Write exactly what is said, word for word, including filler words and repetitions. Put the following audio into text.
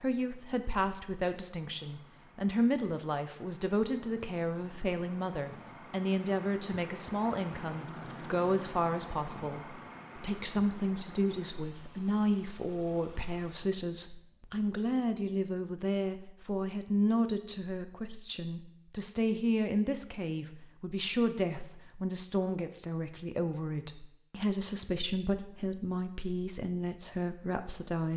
Her youth had passed without distinction, and her middle of life was devoted to the care of a failing mother, and the endeavour to make a small income go as far as possible. "Take something to do this with, a knife or a pair of scissors. I'm glad you live over there," for I had nodded to her question. "To stay here in this cave would be sure death when the storm gets directly over it." I had a suspicion, but held my peace and let her rhapsodise.